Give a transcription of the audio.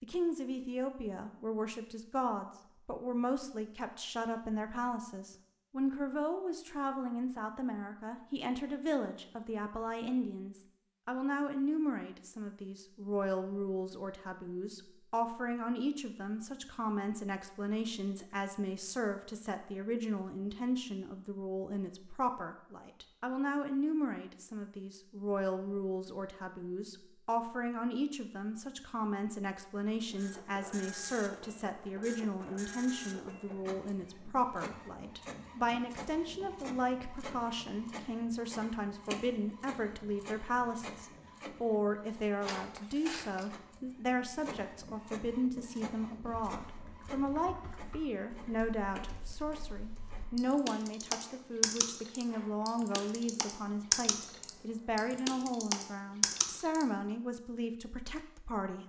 The kings of Ethiopia were worshipped as gods, but were mostly kept shut up in their palaces. When Corveau was traveling in South America, he entered a village of the Apalai Indians. I will now enumerate some of these royal rules or taboos, offering on each of them such comments and explanations as may serve to set the original intention of the rule in its proper light. I will now enumerate some of these royal rules or taboos, offering on each of them such comments and explanations as may serve to set the original intention of the rule in its proper light. By an extension of the like precaution, kings are sometimes forbidden ever to leave their palaces, or, if they are allowed to do so, their subjects are forbidden to see them abroad. From a like fear, no doubt, of sorcery, no one may touch the food which the king of Loango leaves upon his plate. It is buried in a hole in the ground. Ceremony was believed to protect the party